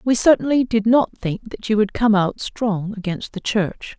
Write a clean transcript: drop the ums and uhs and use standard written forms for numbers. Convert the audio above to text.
We certainly did not think that you would come out strong against the Church.